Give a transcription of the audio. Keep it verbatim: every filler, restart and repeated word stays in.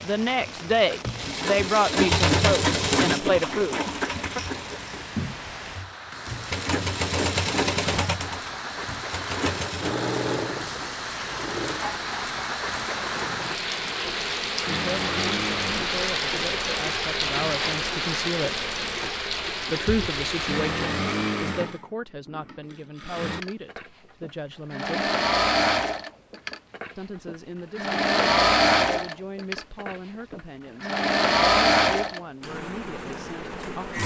The next day, they brought me some toast and a plate of food. Attempts to conceal it. The truth of the situation is that the court has not been given power to meet it, the judge lamented. Sentences in the district court they would join Miss Paul and her companions. All save one were immediately sent to office.